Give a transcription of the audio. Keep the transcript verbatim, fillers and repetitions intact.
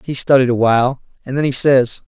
He studied a while, and then he says,